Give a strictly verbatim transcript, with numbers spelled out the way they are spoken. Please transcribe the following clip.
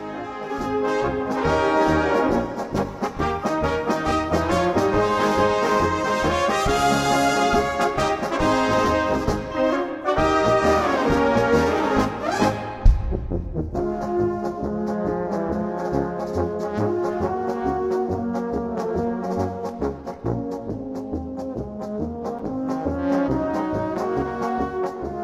(no speech)